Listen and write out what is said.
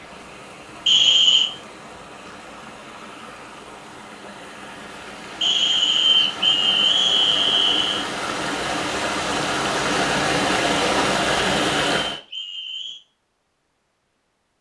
(no speech)